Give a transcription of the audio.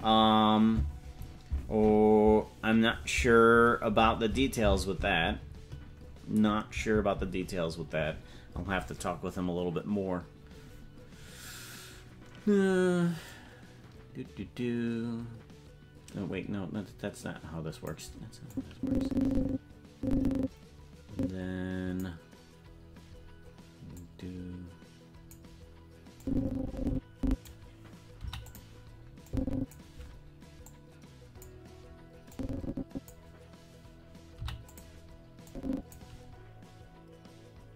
I'm not sure about the details with that. Not sure about the details with that. I'll have to talk with him a little bit more. Oh, wait, no, that's not how this works. That's not how this works. Then